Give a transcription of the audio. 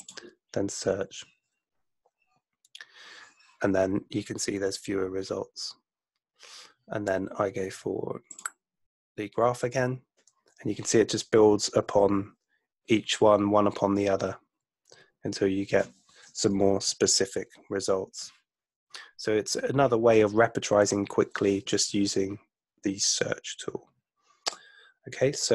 then search. And then you can see there's fewer results. And then I go for the graph again, and you can see it just builds upon each one upon the other, until you get some more specific results. So it's another way of repertorizing quickly just using the search tool. Okay, so